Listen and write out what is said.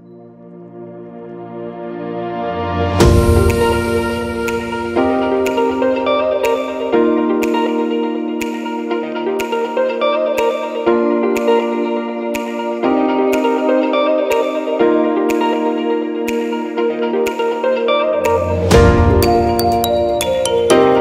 (no speech)